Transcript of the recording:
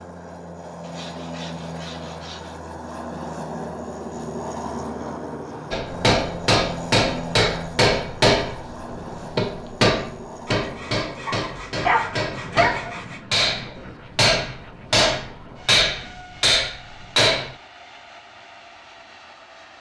(no speech)